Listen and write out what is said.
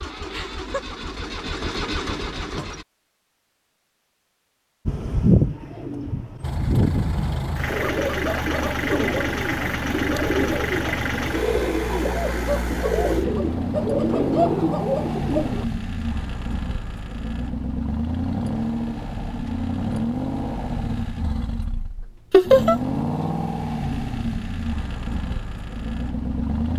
(no speech)